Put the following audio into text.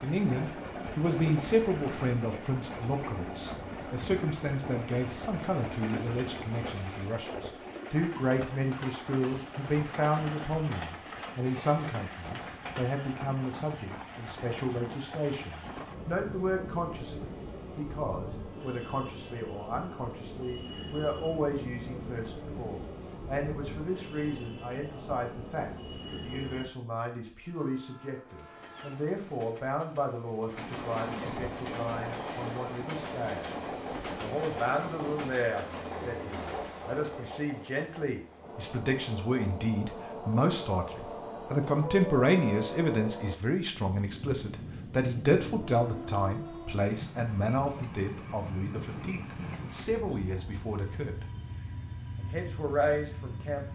In England, he was the inseparable friend of Prince Lobkowitz, a circumstance that gave some colour to his alleged connection with the Russians. 2 great medical schools have been founded at Holmein, and in some countries they have become the subject of special legislation. Note the word consciously, because, whether consciously or unconsciously, we are always using first cause, and it was for this reason I emphasised the fact that the universal mind is purely subjective, and therefore bound by the laws which apply to subjective minds on whatever scale. "The whole band of them there," said he. "Let us proceed gently." His predictions were indeed most startling, and the contemporaneous evidence is very strong and explicit that he did foretell the time, place, and manner of the death of Louis XV several years before it occurred. "And heads were raised from Camp